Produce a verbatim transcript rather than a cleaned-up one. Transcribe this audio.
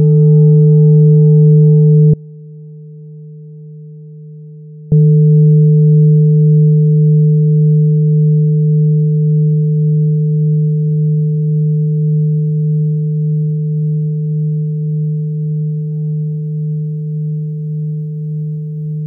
(no speech)